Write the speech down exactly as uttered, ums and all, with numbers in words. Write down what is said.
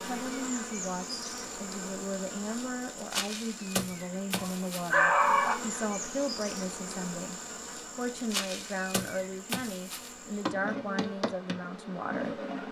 Whatever ones he watched, were the amber or ivory beam of a rainbow in the water. He saw a pale brightness ascending. Fortune lay ground or lose money in the dark windings of the mountain water.